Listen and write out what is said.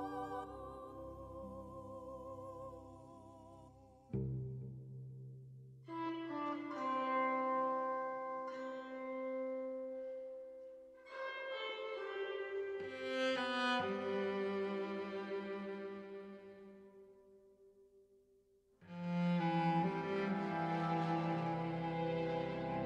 (no speech)